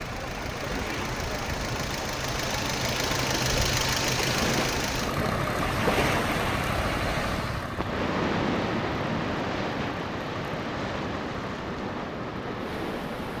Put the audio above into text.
(no speech)